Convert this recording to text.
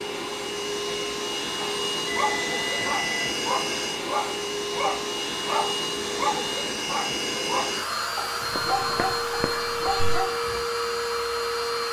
(no speech)